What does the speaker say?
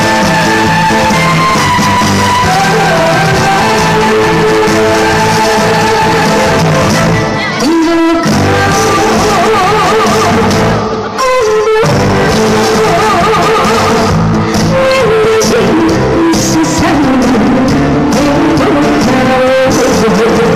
(no speech)